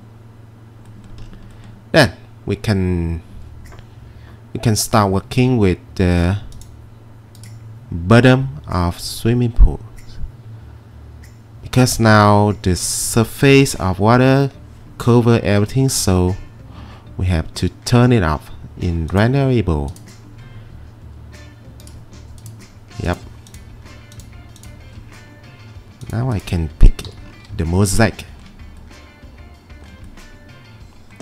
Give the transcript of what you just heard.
Then we can start working with the bottom of swimming pool, because now the surface of water cover everything, so we have to turn it off in renderable. Yep. Now I can pick the mosaic.